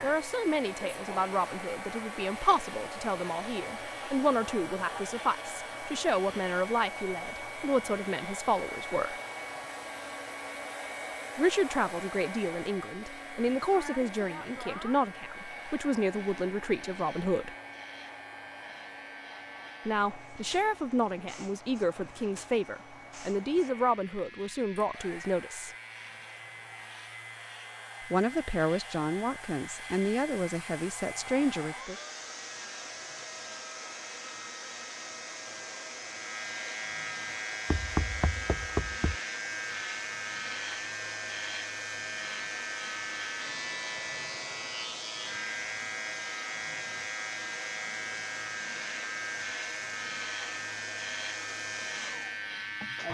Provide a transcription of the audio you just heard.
There are so many tales about Robin Hood that it would be impossible to tell them all here, and one or two will have to suffice to show what manner of life he led and what sort of men his followers were. Richard travelled a great deal in England, and in the course of his journeying came to Nottingham, which was near the woodland retreat of Robin Hood. Now, the Sheriff of Nottingham was eager for the king's favour, and the deeds of Robin Hood were soon brought to his notice. One of the pair was John Watkins, and the other was a heavy-set stranger with the...